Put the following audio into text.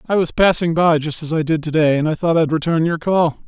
I was passing by just as I did today, and I thought I'd return your call.